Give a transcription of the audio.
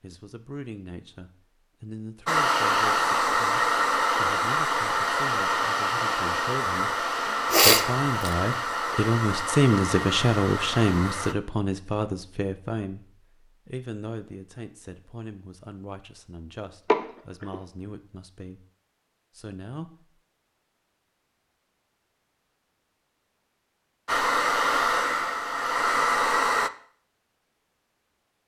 His was a brooding nature, and in the 3 or 4 weeks it passed, he had never quite perceived, as it had been told him, but by and by it almost seemed as if a shadow of shame rested upon his father's fair fame, even though the attaint set upon him was unrighteous and unjust, as Miles knew it must be. So now,